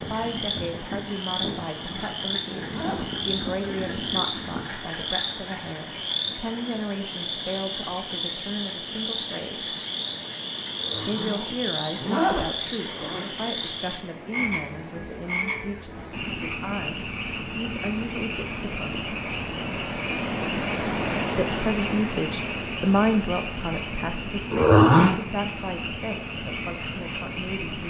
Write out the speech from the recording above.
5 decades hardly modified to cut the embroidery of a smock frock by the breadth of a hair, 10 generations failed to alter the turn of a single phrase. Gabriel theorized, not without truth, that in quiet discussion of any matter within reach of the speaker's eye, these are usually fixed upon. Its present usage, the mind dwelt upon its past history, to satisfy its sense of functional continuity through